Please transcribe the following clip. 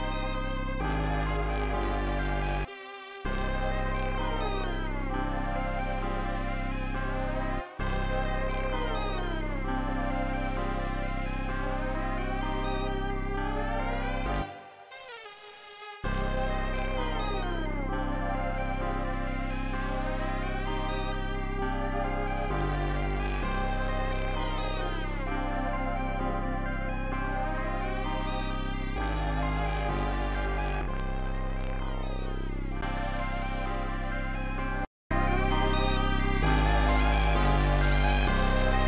(no speech)